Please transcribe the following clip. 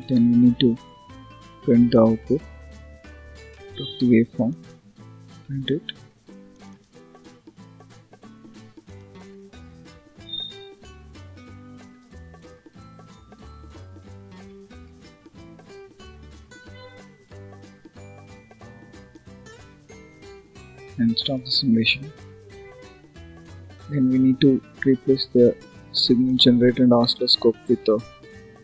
then we need to print the output of the waveform. Print it. And stop the simulation. Then we need to replace the signal generated oscilloscope with a